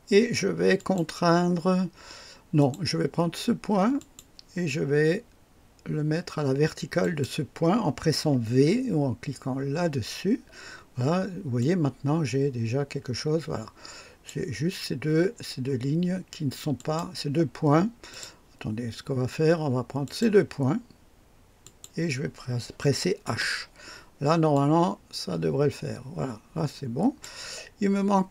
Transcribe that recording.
et je vais contraindre, non, je vais prendre ce point et je vais le mettre à la verticale de ce point en pressant V ou en cliquant là-dessus. Voilà, vous voyez maintenant j'ai déjà quelque chose, voilà. C'est juste ces deux lignes qui ne sont pas, ces deux points. Attendez, ce qu'on va faire, on va prendre ces deux points et je vais presser H. Là, normalement, ça devrait le faire. Voilà, là c'est bon. Il me manque